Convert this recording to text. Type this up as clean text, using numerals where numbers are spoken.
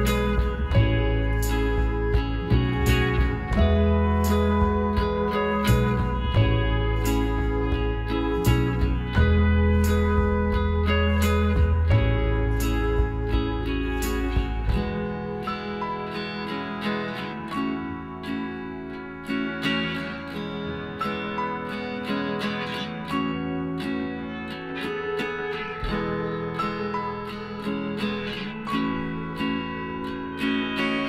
(no speech)